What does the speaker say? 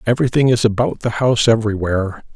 Everything is about the house everywhere.